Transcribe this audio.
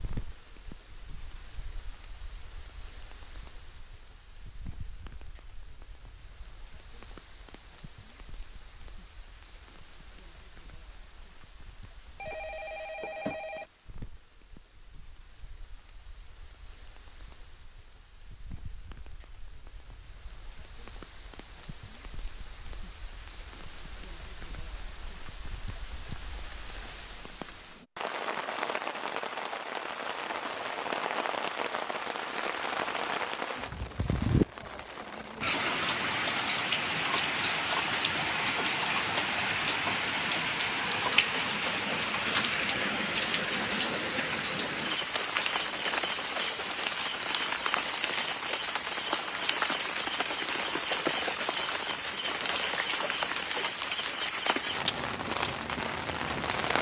(no speech)